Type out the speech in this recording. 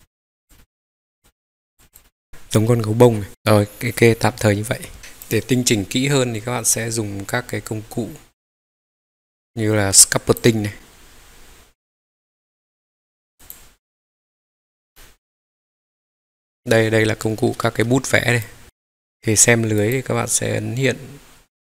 giống con gấu bông này. Rồi, cái tạm thời như vậy. Để tinh chỉnh kỹ hơn thì các bạn sẽ dùng các cái công cụ như là scaffolding này. Đây là công cụ các cái bút vẽ này. Thì xem lưới thì các bạn sẽ ấn hiện